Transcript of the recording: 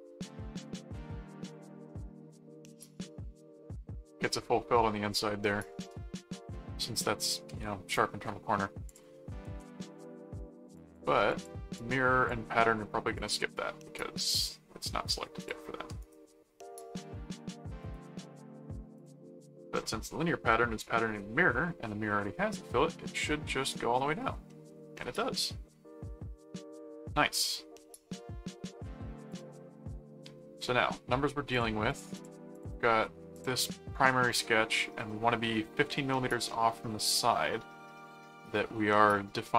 Gets a full fill on the inside there, since that's, you know, sharp internal corner. But mirror and pattern are probably going to skip that because it's not selected yet for that. But since the linear pattern is patterning the mirror, and the mirror already has the fillet, it should just go all the way down. And it does. Nice. So now, numbers we're dealing with. We've got this primary sketch, and we want to be 15 millimeters off from the side that we are defining